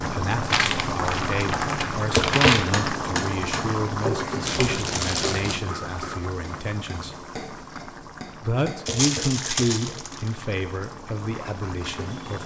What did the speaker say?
fanatics of our day are strong enough to reassure most suspicious imaginations as to your intentions, but you conclude in favor of the abolition of